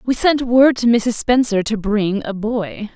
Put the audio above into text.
We sent word to Mrs. Spencer to bring a boy.